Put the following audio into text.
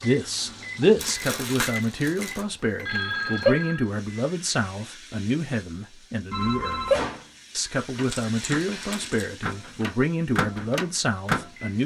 This, coupled with our material prosperity, will bring into our beloved South a new heaven and a new earth. This, coupled with our material prosperity, will bring into our beloved South a new